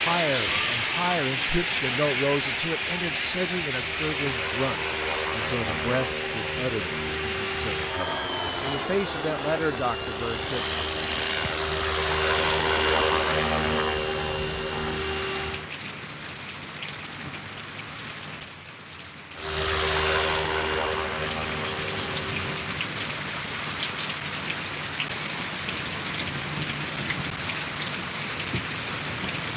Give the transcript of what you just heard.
higher and higher in pitch the note rose until it ended settling in a gurgling grunt, as though the breath which uttered it had been suffocated. In the face of that letter, Dr. Bird said,